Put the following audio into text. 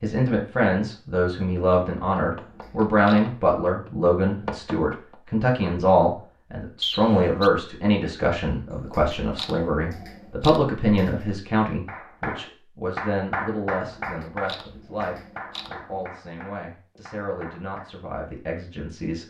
His intimate friends, those whom he loved and honored, were Browning, Butler, Logan, and Stuart, Kentuckians all, and strongly averse to any discussion of the question of slavery. The public opinion of his county, which was then little less than the breath of his life, was all the same way, necessarily did not survive the exigencies